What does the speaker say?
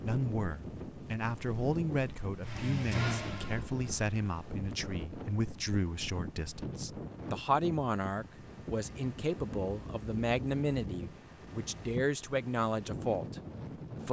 None were, and after holding Redcoat a few minutes they carefully set him up in a tree and withdrew a short distance. The haughty monarch was incapable of the magnanimity which dares to acknowledge a fault.